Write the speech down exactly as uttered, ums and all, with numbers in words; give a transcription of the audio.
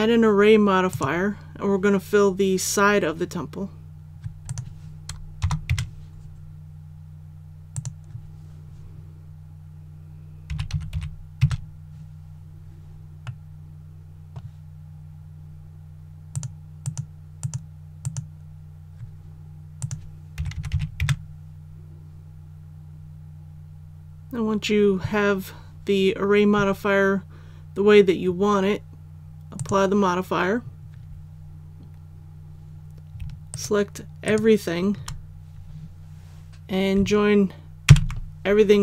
Add an array modifier, and we're going to fill the side of the temple. And once you have the array modifier the way that you want it, apply the modifier, select everything, and join everything